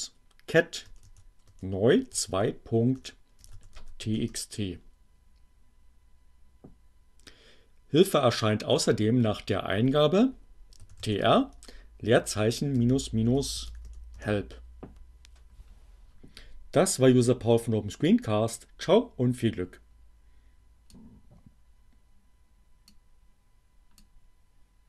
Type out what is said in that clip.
cat neu 2.txt. Hilfe erscheint außerdem nach der Eingabe tr Leerzeichen -- help. Das war User Paul von Open Screencast. Ciao und viel Glück.